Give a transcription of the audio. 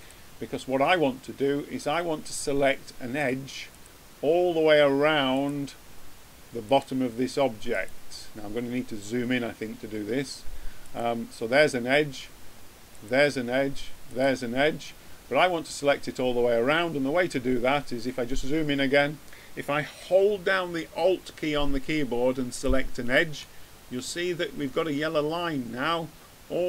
because what I want to do is I want to select an edge all the way around the bottom of this object. Now I'm going to need to zoom in, I think, to do this. So there's an edge, there's an edge, there's an edge, but I want to select it all the way around, and the way to do that is if I just zoom in again, if I hold down the Alt key on the keyboard and select an edge, you'll see that we've got a yellow line now all